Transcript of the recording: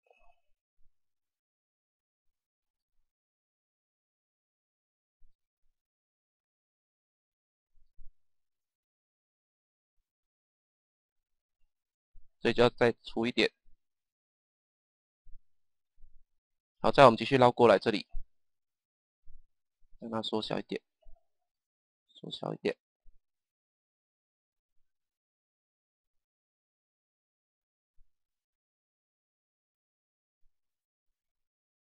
所以就要再粗一点。好，再我们继续绕过来这里，让它缩小一点，缩小一点。